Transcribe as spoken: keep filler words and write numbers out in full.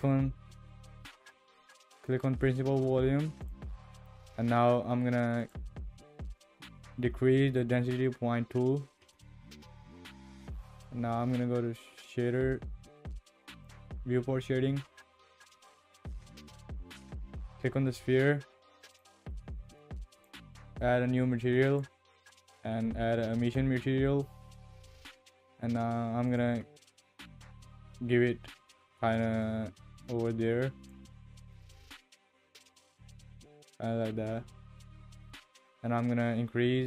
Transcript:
phone, click on principal volume, and now I'm gonna decrease the density to zero point two. Now I'm gonna go to shader, viewport shading, click on the sphere, add a new material and add an emission material, and now I'm gonna give it kinda over there, kinda like that, and I'm gonna increase